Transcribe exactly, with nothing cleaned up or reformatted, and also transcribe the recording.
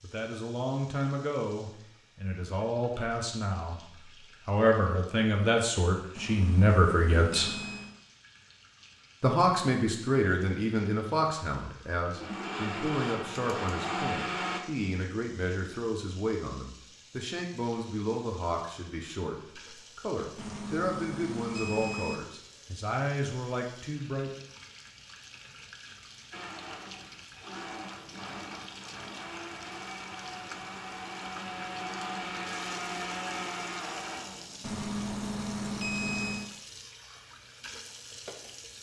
But that is a long time ago, and it is all past now. However, a thing of that sort she never forgets. The hawks may be straighter than even in a foxhound, as, in pulling up sharp on his point, he in a great measure throws his weight on them. The shank bones below the hawk should be short. Color. There have been good ones of all colors. His eyes were like two bright...